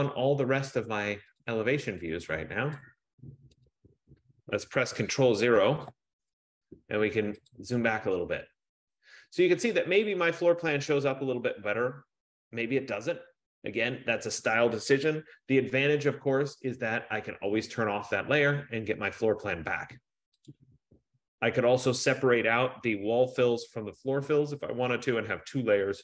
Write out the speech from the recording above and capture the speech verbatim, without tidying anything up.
all the rest of my elevation views right now. Let's press Control zero, and we can zoom back a little bit. So you can see that maybe my floor plan shows up a little bit better. Maybe it doesn't. Again, that's a style decision. The advantage, of course, is that I can always turn off that layer and get my floor plan back. I could also separate out the wall fills from the floor fills if I wanted to and have two layers